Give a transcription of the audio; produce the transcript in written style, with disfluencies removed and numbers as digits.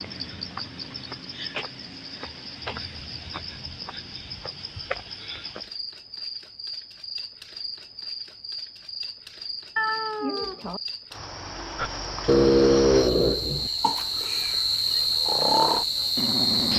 (no speech)